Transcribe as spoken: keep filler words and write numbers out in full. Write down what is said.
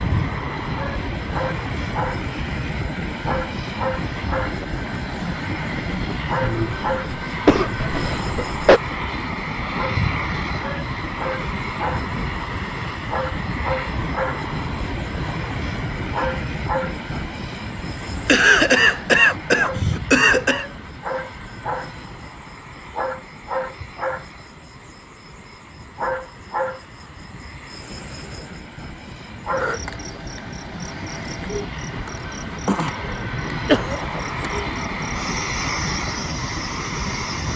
(no speech)